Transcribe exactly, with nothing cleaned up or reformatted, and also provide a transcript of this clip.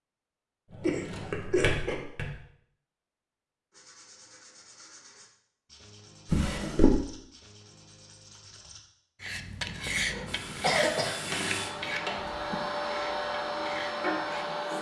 (no speech)